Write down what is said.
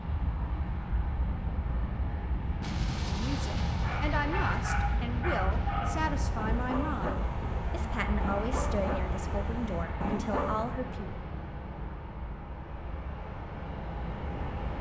Music, and I must and will satisfy my mind. Miss Patten always stood near the schoolroom door until all her pupils